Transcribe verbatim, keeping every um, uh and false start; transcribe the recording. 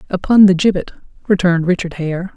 "Upon the gibbet," returned Richard Hare.